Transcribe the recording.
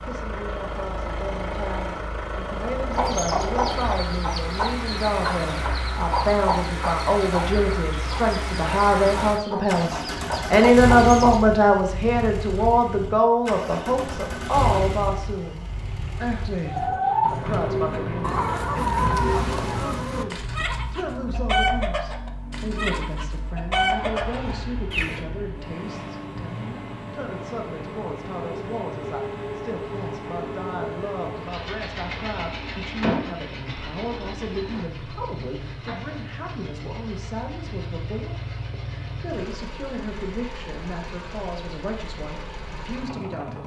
Bound by old agility and strength to the high ramparts of the palace, and in another moment I was headed toward the goal of the hopes of all Barsoom. Active! Cried my companion. Turn loose all the things. They were the best of friends, and they were very suited to each other in tastes and temperament. Turning suddenly towards Talos walls as I still clasped my dying love to my breast, I cried, "But you don't have any power, possibly even probably, to bring happiness where only sadness was before?" Philly, securing her conviction that her cause was a righteous one, refused to be daunted.